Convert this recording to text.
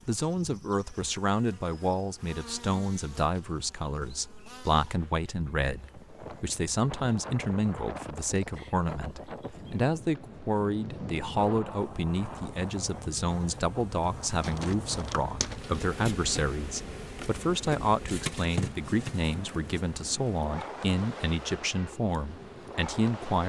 The zones of Earth were surrounded by walls made of stones of diverse colors, black and white and red, which they sometimes intermingled for the sake of ornament. And as they quarried, they hollowed out beneath the edges of the zone's double docks having roofs of rock of their adversaries. But first I ought to explain that the Greek names were given to Solon in an Egyptian form, and he inquired